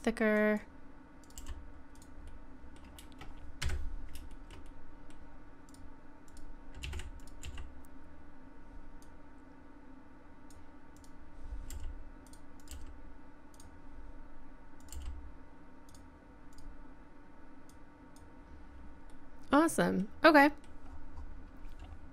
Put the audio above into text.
thicker. Awesome. Okay.